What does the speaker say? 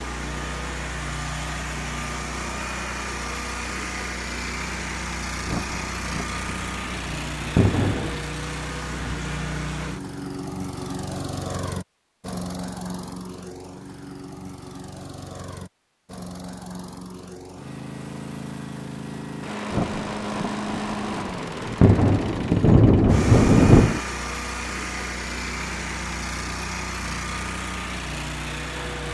(no speech)